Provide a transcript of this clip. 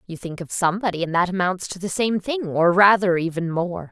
You think of somebody and that amounts to the same thing, or rather even more.